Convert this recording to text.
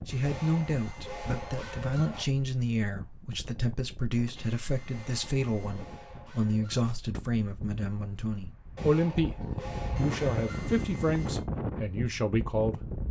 She had no doubt but that the violent change in the air which the tempest produced had affected this fatal one on the exhausted frame of Madame Montoni. Olympie, you shall have 50 francs, and you shall be called